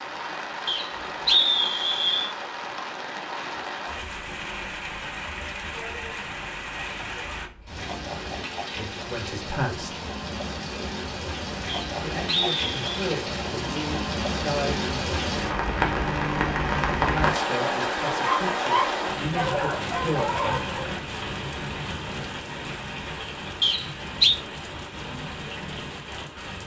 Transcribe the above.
When it is passed. The exhibition tour will lead, guide, landscape with classic features, musical tour.